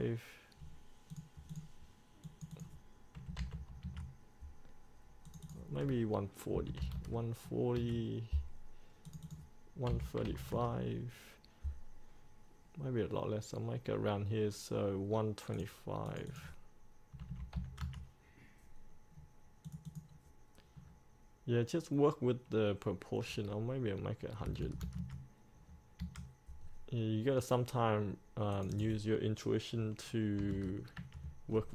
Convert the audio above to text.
maybe 140, 140, 135, maybe a lot less. I might get around here, so 125. Yeah, just work with the proportion, or maybe I'll make it 100. Yeah, you gotta sometimes use your intuition to work